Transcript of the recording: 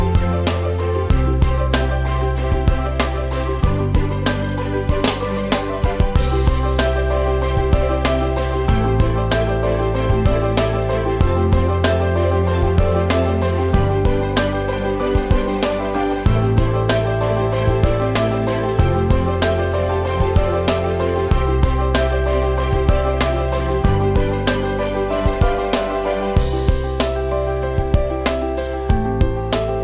(no speech)